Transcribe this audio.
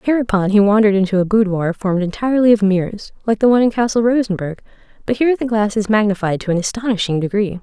Hereupon he wandered into a boudoir formed entirely of mirrors, like the one in Castle Rosenberg, but here the glass is magnified to an astonishing degree.